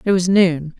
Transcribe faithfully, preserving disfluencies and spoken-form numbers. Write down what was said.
It was noon,